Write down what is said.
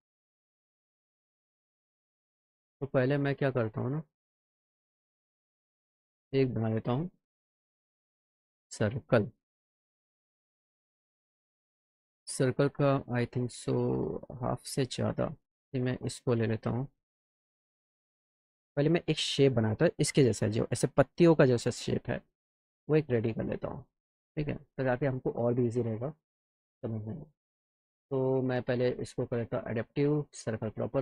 तो पहले मैं क्या करता हूँ ना, एक बना लेता हूँ सर्कल। सर्कल का आई थिंक सो हाफ से ज़्यादा, मैं इसको ले लेता हूँ। पहले मैं एक शेप बनाता हूँ इसके जैसा, जो ऐसे पत्तियों का जैसा शेप है वो एक रेडी कर लेता हूँ, ठीक है, तो जाके हमको और भी इजी रहेगा समझने में। तो मैं पहले इसको कर लेता हूँ एडेप्टिव सर्कल प्रॉपर